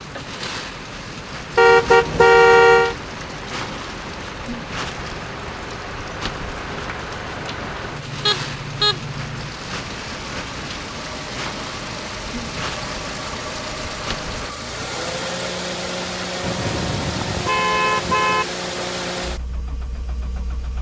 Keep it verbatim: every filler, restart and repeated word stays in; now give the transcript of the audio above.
(no speech)